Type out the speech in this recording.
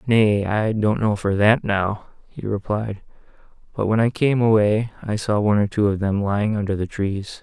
"Nay, I don't know for that now," he replied. "But when I came away, I saw 1 or 2 of them lying under the trees."